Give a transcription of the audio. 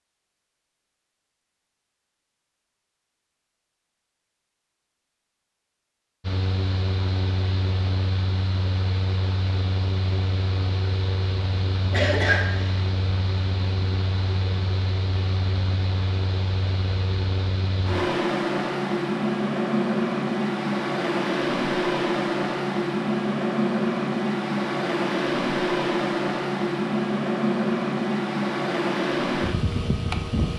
(no speech)